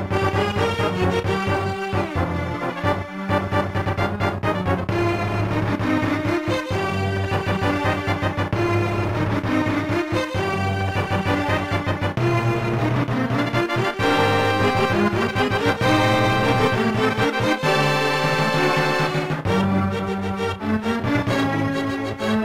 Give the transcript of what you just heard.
(no speech)